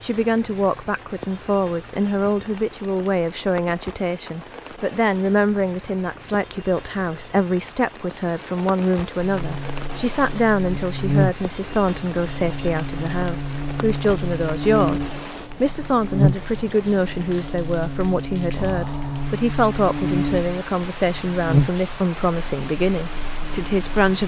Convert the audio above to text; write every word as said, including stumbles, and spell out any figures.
She began to walk backwards and forwards in her old habitual way of showing agitation, but then, remembering that in that slightly built house every step was heard from one room to another, she sat down until she heard Missus Thornton go safely out of the house. "Whose children are those? Yours?" Mister Thornton had a pretty good notion whose they were from what he had heard, but he felt awkward in turning the conversation round from this unpromising beginning. Did his branch of